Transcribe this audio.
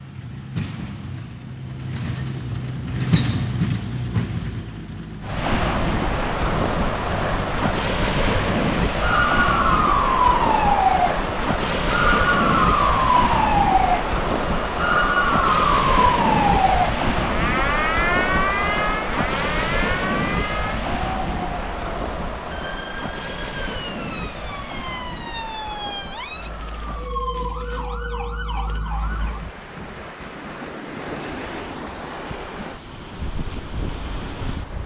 (no speech)